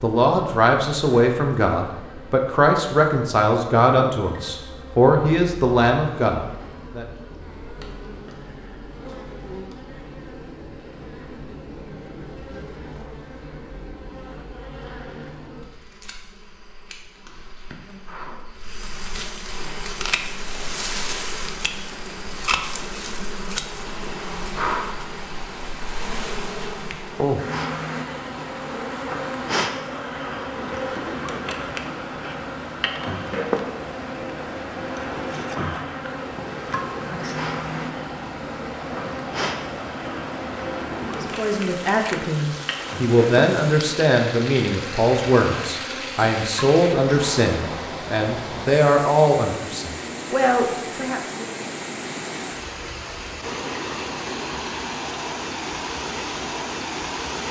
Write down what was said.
The law drives us away from God, but Christ reconciles God unto us, for he is the Lamb of God. Poisoned with atropine. He will then understand the meaning of Paul's words, I am sold under sin, and they are all under sin. Well, perhaps...